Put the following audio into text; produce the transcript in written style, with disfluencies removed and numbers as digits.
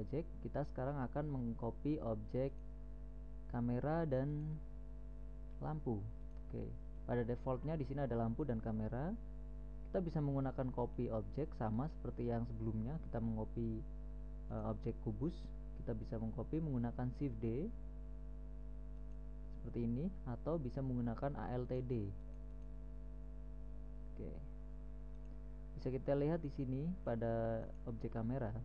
objek. Kita sekarang akan mengcopy objek kamera dan lampu. Oke, pada defaultnya di sini ada lampu dan kamera. Kita bisa menggunakan copy objek sama seperti yang sebelumnya. Kita mengcopy objek kubus. Kita bisa mengcopy menggunakan Shift D seperti ini, atau bisa menggunakan ALTD. Oke, bisa kita lihat di sini pada objek kamera